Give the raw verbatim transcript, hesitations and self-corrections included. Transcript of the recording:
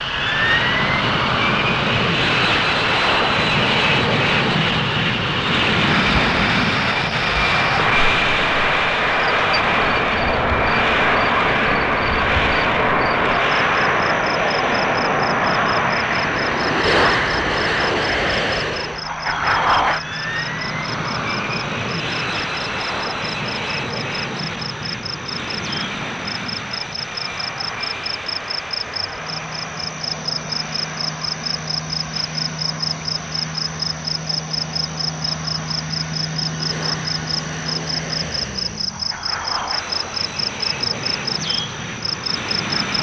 (no speech)